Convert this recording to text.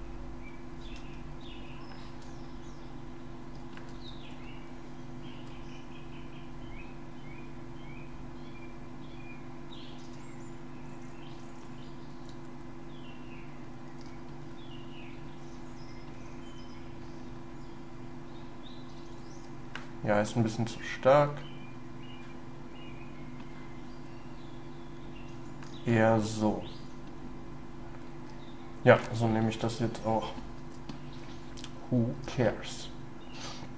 Ja, ist ein bisschen zu stark. Eher so. Ja, so nehme ich das jetzt auch. Who cares?